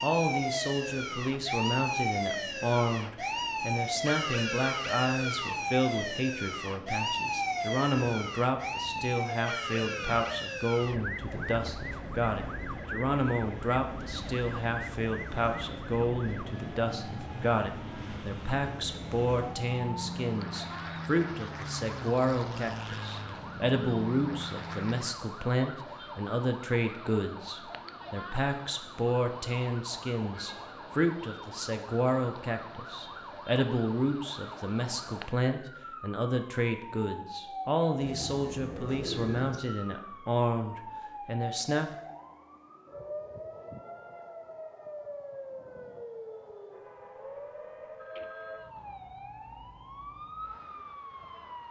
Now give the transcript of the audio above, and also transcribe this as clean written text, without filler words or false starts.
All these soldier police were mounted and armed, and their snapping black eyes were filled with hatred for Apaches. Geronimo dropped the still half-filled pouch of gold into the dust and forgot it. Geronimo dropped the still half-filled pouch of gold into the dust and forgot it. Their packs bore tanned skins, fruit of the saguaro cactus, edible roots of the mescal plant, and other trade goods. Their packs bore tanned skins, fruit of the saguaro cactus, edible roots of the mescal plant, and other trade goods. All these soldier police were mounted and armed, and their